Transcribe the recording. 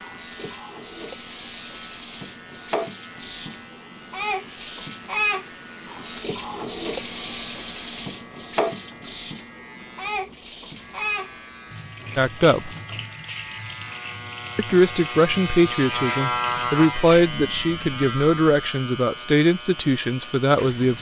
Backed up. Characteristic Russian patriotism had replied that she could give no directions about state institutions, for that was the